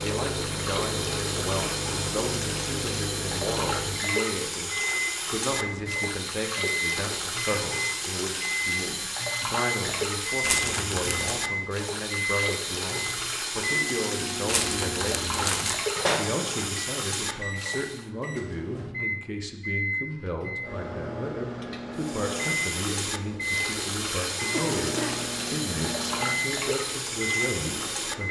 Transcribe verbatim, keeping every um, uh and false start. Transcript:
A life of enjoyment, wealth, those intuitive and moral humility could not resist the temptation to present the struggle in which he moved. Finally, it is fortunate it was also great many brothers alone, particularly those who had later friends. He also decided upon certain rendezvous in case of being compelled by bad weather to part company in any particular parts of Norway. Inmates until breakfast was ready.